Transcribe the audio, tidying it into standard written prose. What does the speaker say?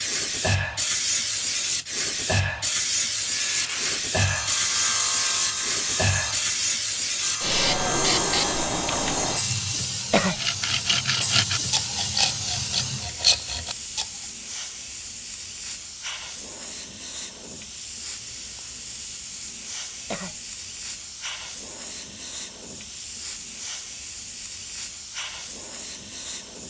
(no speech)